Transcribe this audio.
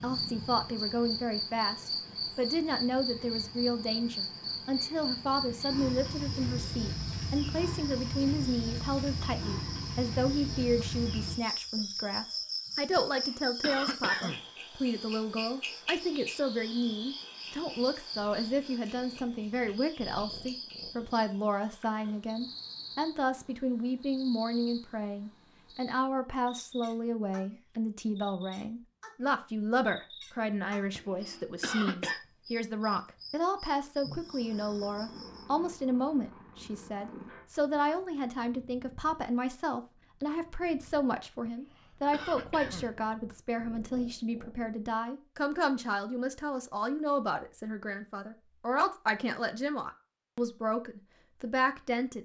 Elsie thought they were going very fast, but did not know that there was real danger, until her father suddenly lifted her from her seat, and placing her between his knees, held her tightly, as though he feared she would be snatched from his grasp. "I don't like to tell tales, Papa," pleaded the little girl. "I think it's so very mean." "Don't look so, as if you had done something very wicked, Elsie," replied Laura, sighing again. And thus, between weeping, mourning, and praying, an hour passed slowly away, and the tea bell rang. "Luff, you lubber!" cried an Irish voice that was sneezed. "Here's the rock." "It all passed so quickly, you know, Laura, almost in a moment," she said, "so that I only had time to think of Papa and myself, and I have prayed so much for him, that I felt quite sure God would spare him until he should be prepared to die." Come, child, you must tell us all you know about it," said her grandfather, "or else I can't let Jim off." It was broken, the back dented,